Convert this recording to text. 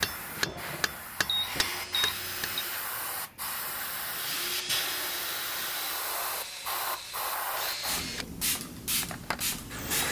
(no speech)